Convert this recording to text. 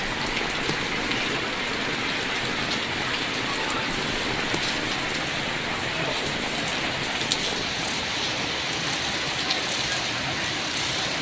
(no speech)